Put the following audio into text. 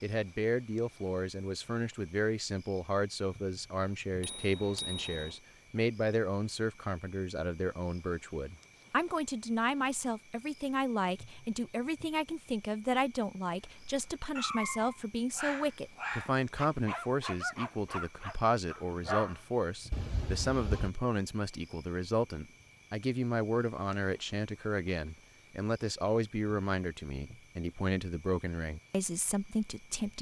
It had bare deal floors and was furnished with very simple hard sofas, armchairs, tables, and chairs, made by their own serf carpenters out of their own birch wood. I'm going to deny myself everything I like and do everything I can think of that I don't like just to punish myself for being so wicked. To find competent forces equal to the composite or resultant force, the sum of the components must equal the resultant. I give you my word of honor it shan't occur again, and let this always be a reminder to me. And he pointed to the broken ring. Is something to tempt